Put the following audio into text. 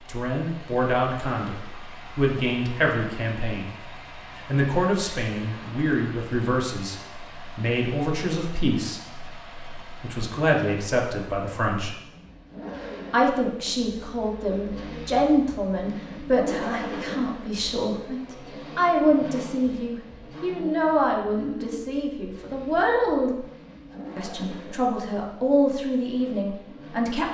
Turenne Bourdon Condé, who had gained every campaign; and the court of Spain, wearied with reverses, made overtures of peace, which was gladly accepted by the French. I think she called them gentlemen, but I can't be sure, and I wouldn't deceive you. You know I wouldn't deceive you for the world. The question troubled her all through the evening, and kept